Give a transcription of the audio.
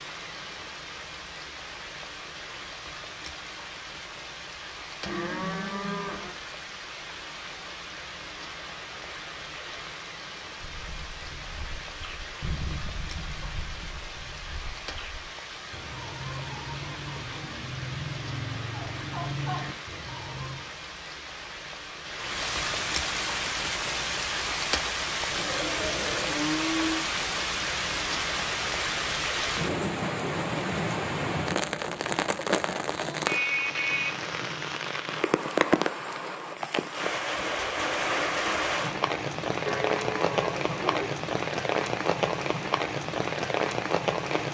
(no speech)